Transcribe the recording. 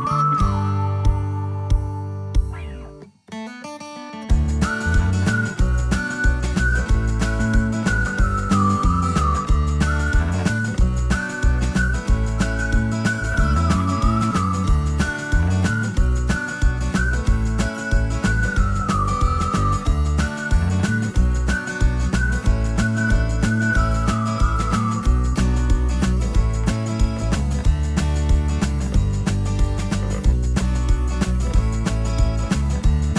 (no speech)